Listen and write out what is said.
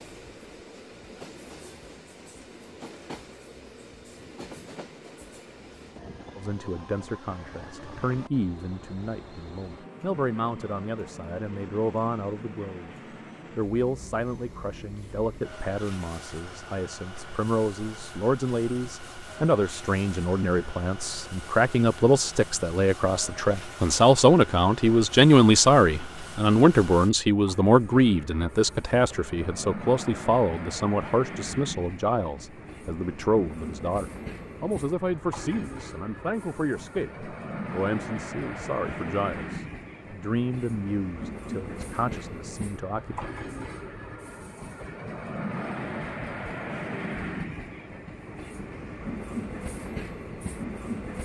Into a denser contrast, turning eve into night in a moment. Milbury mounted on the other side, and they drove on out of the grove, their wheels silently crushing delicate patterned mosses, hyacinths, primroses, lords and ladies, and other strange and ordinary plants, and cracking up little sticks that lay across the track. On South's own account, he was genuinely sorry, and on Winterbourne's he was the more grieved in that this catastrophe had so closely followed the somewhat harsh dismissal of Giles as the betrothed of his daughter. Almost as if I had foreseen this, and I'm thankful for your escape, though I am sincerely sorry for Giles. He dreamed and mused until his consciousness seemed to occupy him.